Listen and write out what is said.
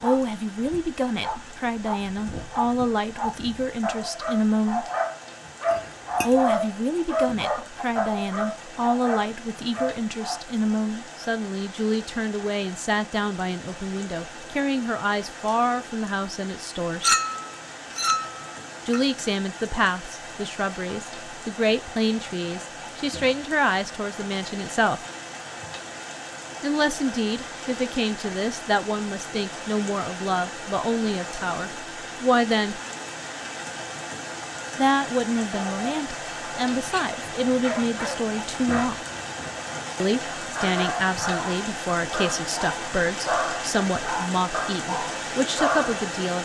"Oh, have you really begun it?" cried Diana, all alight with eager interest in a moment. "Oh, have you really begun it?" cried Diana, all alight with eager interest in a moment. Suddenly, Julie turned away and sat down by an open window, carrying her eyes far from the house and its stores. Julie examined the paths, the shrubberies, the great plane trees. She straightened her eyes towards the mansion itself. Unless, indeed, if it came to this, that one must think no more of love, but only of Tower. Why then, that wouldn't have been romantic, and besides, it would have made the story too long. Julie, standing absently before a case of stuffed birds, somewhat moth-eaten, which took up a good deal of